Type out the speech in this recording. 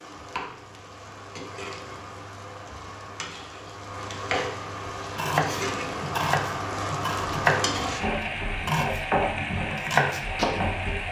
(no speech)